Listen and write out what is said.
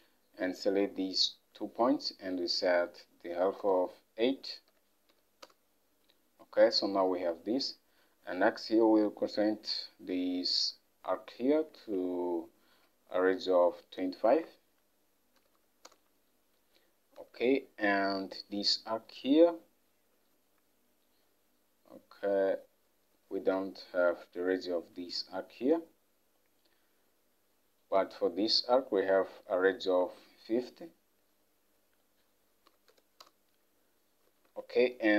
and select these 2 points and we set the alpha of 8. Okay, so now we have this, and next here we'll present this arc here to a radius of 25. Okay, and this arc here, okay, we don't have the radius of this arc here, but for this arc we have a radius of 50. Okay, and